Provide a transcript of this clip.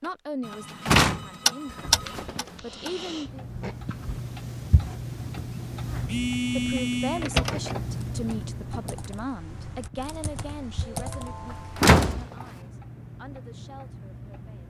Not only was the hunting incomplete, but even it proved barely sufficient to meet the public demand. Again and again she resolutely closed her eyes under the shelter of her veil.